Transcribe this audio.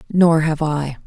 Nor have I.